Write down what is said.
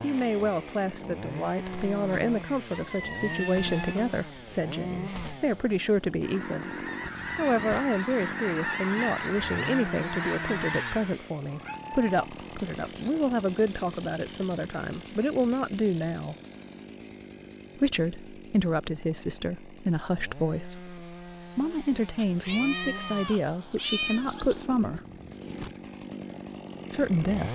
"You may well class the delight, the honour, and the comfort of such a situation together," said Jane. "They are pretty sure to be equal. However, I am very serious in not wishing anything to be attempted at present for me. Put it up, put it up. We will have a good talk about it some other time, but it will not do now." "Richard," interrupted his sister, in a hushed voice, "mamma entertains one fixed idea which she cannot put from her. Certain death